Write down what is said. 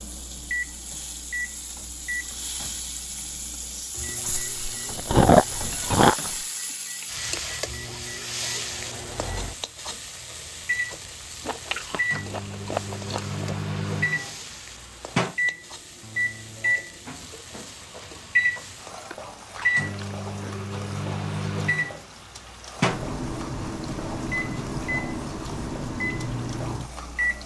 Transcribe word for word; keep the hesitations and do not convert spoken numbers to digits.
(no speech)